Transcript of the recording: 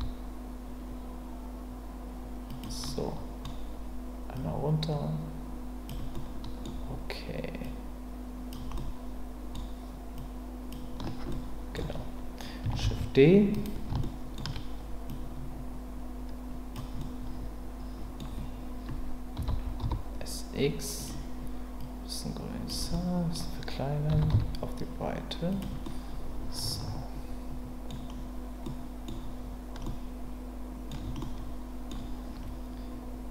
So, einmal runter. Okay. Genau. Shift D. SX. Bisschen größer. Bisschen verkleinern. Auf die Weite. So.